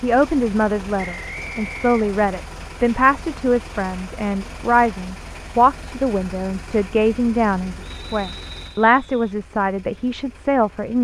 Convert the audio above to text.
He opened his mother's letter and slowly read it, then passed it to his friends and, rising, walked to the window and stood gazing down into the square. At last it was decided that he should sail for England.